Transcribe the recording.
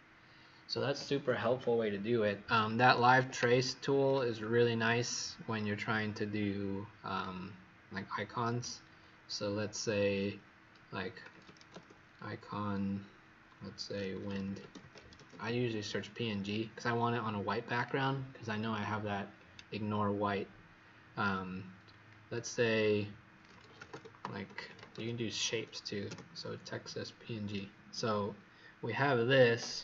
So that's super helpful way to do it. That live trace tool is really nice when you're trying to do like icons. So let's say like icon, let's say wind. I usually search PNG because I want it on a white background, because I know I have that ignore white. Let's say like you can do shapes too. So Texas PNG. So we have this.